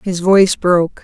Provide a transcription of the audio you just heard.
His voice broke.